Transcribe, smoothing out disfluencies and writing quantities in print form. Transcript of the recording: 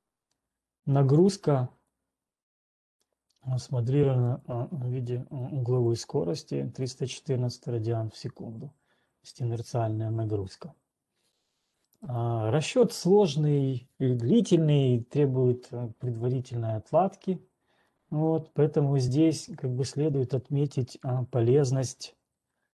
Нагрузка смоделирована в виде угловой скорости 314 радиан в секунду. То есть инерциальная нагрузка. Расчет сложный и длительный, требует предварительной отладки. Вот, поэтому здесь как бы следует отметить полезность